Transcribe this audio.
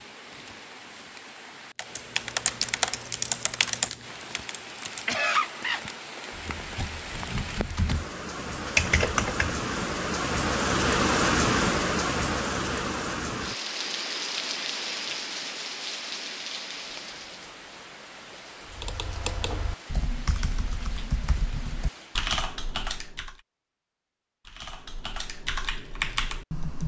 (no speech)